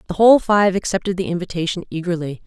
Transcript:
The whole 5 accepted the invitation eagerly,